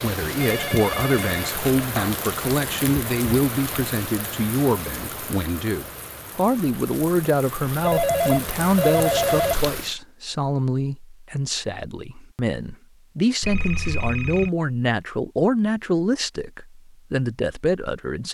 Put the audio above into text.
Whether it or other banks hold them for collection, they will be presented to your bank when due. Hardly were the words out of her mouth when the town bell struck twice, solemnly and sadly. Men, these sentences are no more natural or naturalistic than the deathbed utterance